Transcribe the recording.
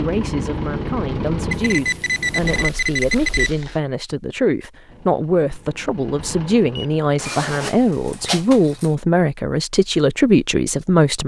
races of mankind unsubdued, and it must be admitted, in fairness to the truth, not worth the trouble of subduing in the eyes of the Han Air Lords who ruled North America as titular tributaries of most